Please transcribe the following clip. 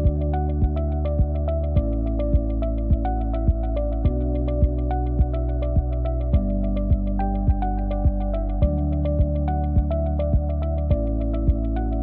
(no speech)